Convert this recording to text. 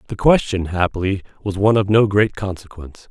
The question, happily, was one of no great consequence.